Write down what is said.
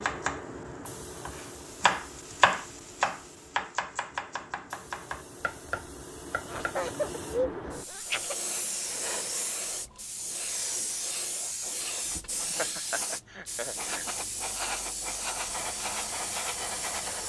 (no speech)